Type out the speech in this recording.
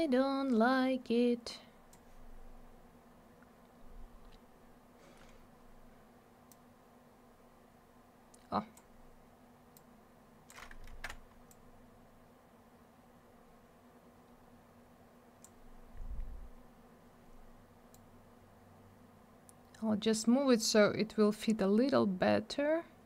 I don't like it. Oh. I'll just move it so it will fit a little better.